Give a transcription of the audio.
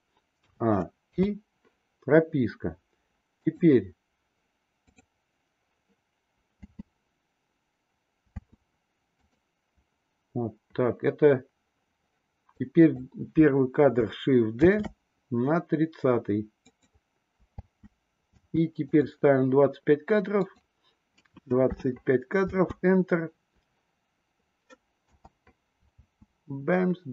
И прописка. Теперь вот так. Это теперь первый кадр Shift-D на 30-й. И теперь ставим 25 кадров. 25 кадров. Enter. Бэмс.